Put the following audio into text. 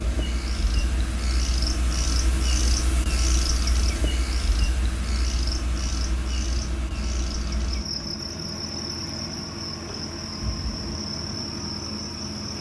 (no speech)